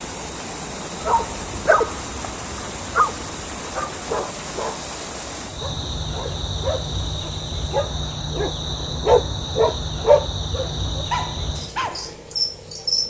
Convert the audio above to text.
(no speech)